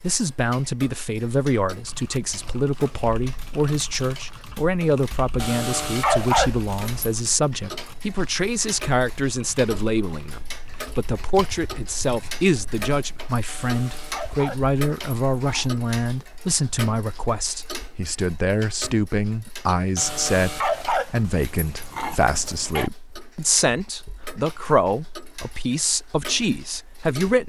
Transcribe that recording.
This is bound to be the fate of every artist who takes his political party, or his church, or any other propagandist group to which he belongs as his subject. He portrays his characters instead of labeling them, but the portrait itself is the judgment. My friend, great writer of our Russian land, listen to my request. He stood there, stooping, eyes set, and vacant, fast asleep. Sent, the crow, a piece of cheese. Have you written?